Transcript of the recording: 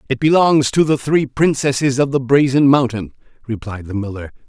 "It belongs to the 3 princesses of the Brazen Mountain," replied the miller,